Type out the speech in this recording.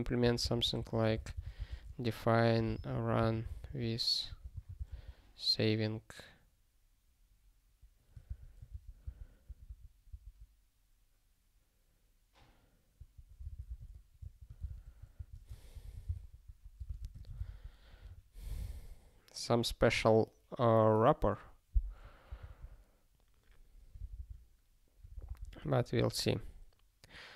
implement something like define run with saving some special wrapper, but we'll see.